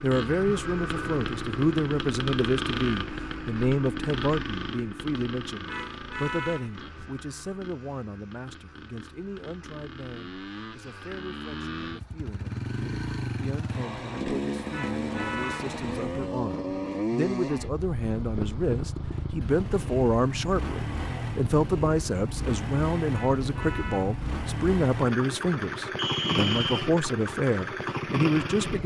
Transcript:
There are various rumors afloat as to who their representative is to be, the name of Ted Barton being freely mentioned. But the betting, which is 7-1 on the Master against any untried man, is a fair reflection of the feeling of the community. The untamed can put his finger on the assistant's upper arm. Then with his other hand on his wrist, he bent the forearm sharply, and felt the biceps, as round and hard as a cricket ball, spring up under his fingers. Then like a horse at a fair, and he was just beginning